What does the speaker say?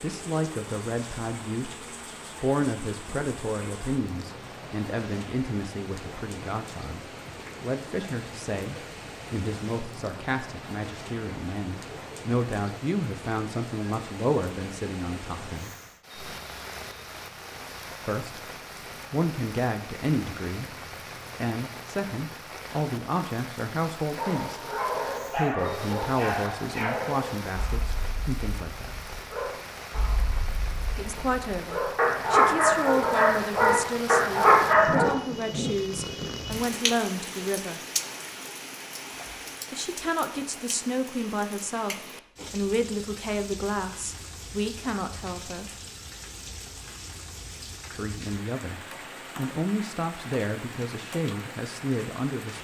Dislike of the red-pied youth, born of his predatory opinions and evident intimacy with the pretty godchild, led Fisher to say, in his most sarcastic, magisterial manner, "No doubt you have found something much lower than sitting on a top hat." First, one can gag to any degree, and second, all the objects are household things, tables and power horses and washing baskets and things like that. It was quite over. She kissed her old grandmother who was still asleep, put on her red shoes, and went alone to the river. If she cannot get to the Snow Queen by herself and rid little Kay of the glass, we cannot help her. Tree in the oven, and only stops there because a shade has slid under the